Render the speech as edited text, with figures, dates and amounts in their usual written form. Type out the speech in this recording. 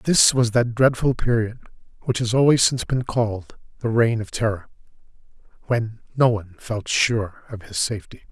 This was that dreadful period, which has always since been called the Reign of Terror, when no one felt sure of his safety.